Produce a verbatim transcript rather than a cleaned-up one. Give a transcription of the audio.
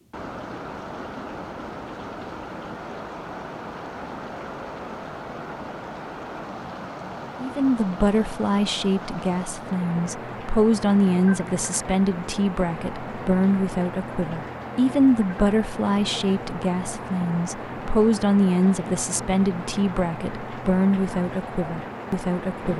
Even the butterfly-shaped gas flames posed on the ends of the suspended T-bracket burned without a quiver. Even the butterfly-shaped gas flames posed on the ends of the suspended T-bracket burned without a quiver, without a quiver.